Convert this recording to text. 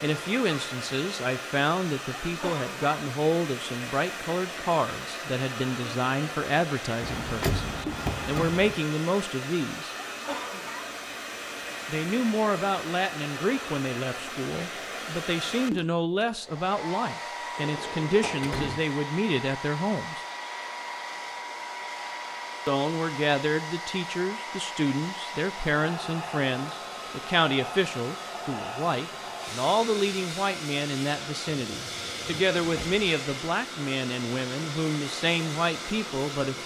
In a few instances, I found that the people had gotten hold of some bright-colored cards that had been designed for advertising purposes, and were making the most of these. They knew more about Latin and Greek when they left school, but they seemed to know less about life and its conditions as they would meet it at their homes. Soon were gathered the teachers, the students, their parents and friends, the county officials, who were white, and all the leading white men in that vicinity, together with many of the black men and women whom the same white people but a